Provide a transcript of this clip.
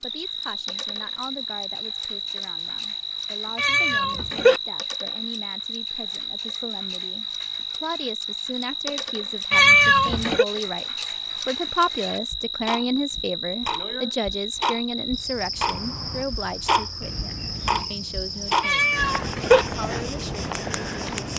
But these cautions were not all the guard that was placed around them. The laws of the Romans meant death for any man to be present at the solemnity. Claudius was soon after accused of having profaned the holy rites. With the populace declaring in his favor, the judges, fearing an insurrection, were obliged to acquit him. He shows no change. The collar of his shirt